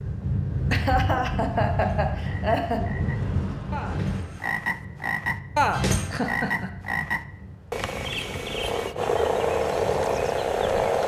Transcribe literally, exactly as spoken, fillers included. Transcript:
Ah.